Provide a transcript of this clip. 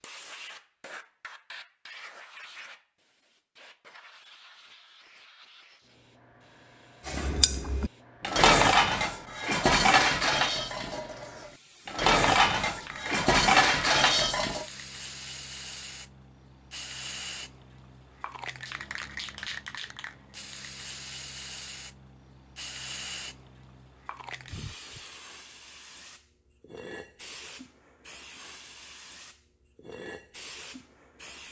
(no speech)